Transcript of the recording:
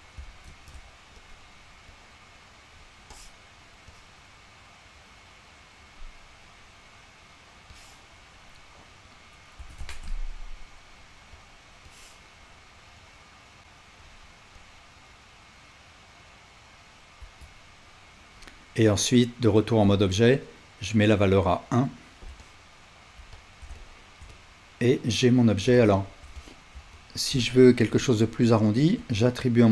Et ensuite, de retour en mode objet, je mets la valeur à 1. Et j'ai mon objet. Alors, si je veux quelque chose de plus arrondi, j'attribue un